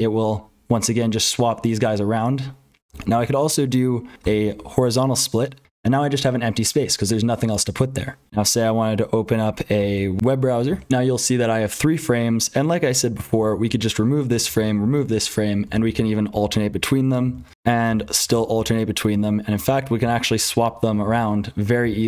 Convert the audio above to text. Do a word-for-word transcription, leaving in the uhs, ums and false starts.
it will once again just swap these guys around. Now I could also do a horizontal split, and now I just have an empty space because there's nothing else to put there. Now say I wanted to open up a web browser. Now you'll see that I have three frames, and like I said before, we could just remove this frame, remove this frame, and we can even alternate between them and still alternate between them. And in fact, we can actually swap them around very easily.